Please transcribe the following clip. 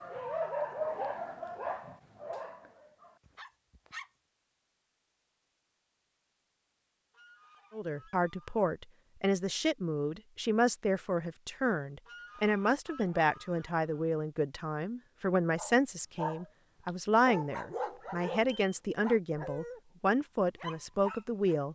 Shoulder hard to port, and as the ship moved, she must therefore have turned, and I must have been back to untie the wheel in good time, for when my senses came, I was lying there, my head against the under gimble, one foot on a spoke of the wheel,